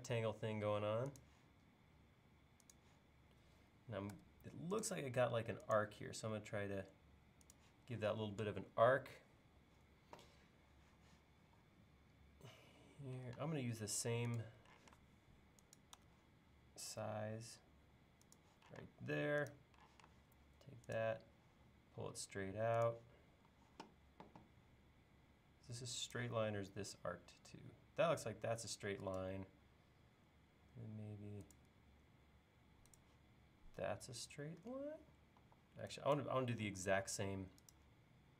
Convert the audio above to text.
rectangle thing going on. And it looks like I got like an arc here, so I'm going to try to give that a little bit of an arc. Here, I'm going to use the same size right there. Take that, pull it straight out. Is this a straight line or is this arced too? That looks like that's a straight line. And maybe that's a straight line. Actually, I want to do the exact same